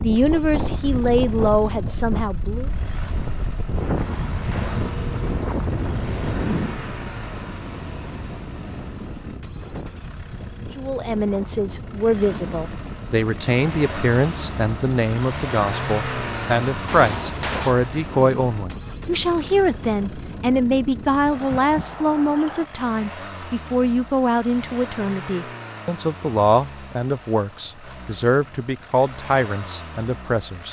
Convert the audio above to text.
The universe he laid low had somehow blue. Unusual eminences were visible. They retained the appearance and the name of the gospel and of Christ for a decoy only. You shall hear it then, and it may beguile the last slow moments of time before you go out into eternity. Of the law and of works deserve to be called tyrants and oppressors.